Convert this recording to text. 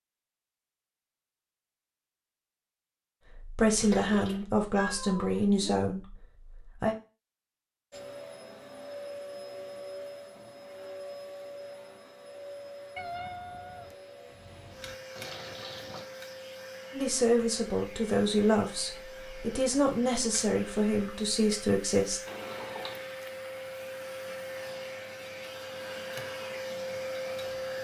pressing the hand of Glastonbury in his own. He is serviceable to those he loves. It is not necessary for him to cease to exist.